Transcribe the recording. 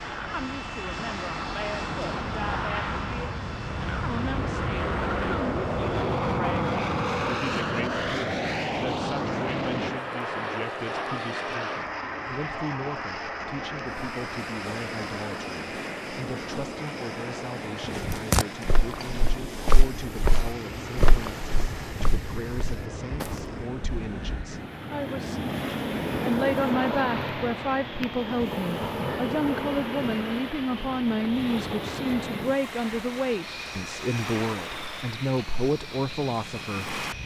I'm used to remembering bad folk die after this. I remember still. The disagreement that such women should be subjected to this pattern. He went through Northern, teaching the people to beware of idolatry, and of trusting for their salvation either to pilgrimages or to the power of St. Francis, to the prayers of the saints or to images. I was sick and laid on my back where 5 people held me, a young colored woman leaping upon my knees which seemed to break under the weight. In the world, and no poet or philosopher